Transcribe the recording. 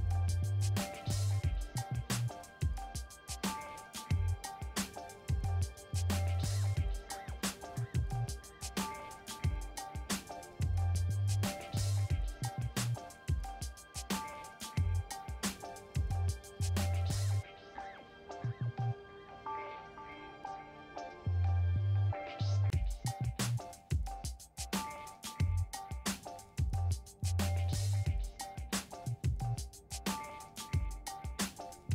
(no speech)